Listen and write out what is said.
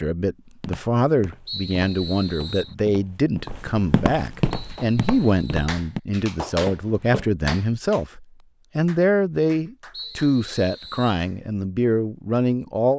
after a bit, the father began to wonder that they didn't come back, and he went down into the cellar to look after them himself. And there they two sat crying, and the beer running all